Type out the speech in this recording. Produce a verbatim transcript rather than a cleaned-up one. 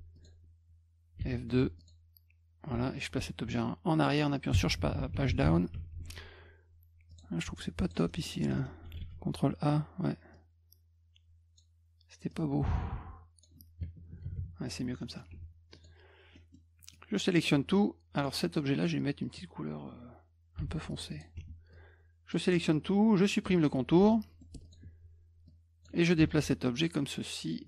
F deux, voilà, et je place cet objet en arrière en appuyant sur page down. Je trouve que c'est pas top ici, là. contrôle A, ouais. C'était pas beau. Ouais, c'est mieux comme ça. Je sélectionne tout. Alors cet objet-là, je vais mettre une petite couleur euh, un peu foncée. Je sélectionne tout, je supprime le contour. Et je déplace cet objet comme ceci.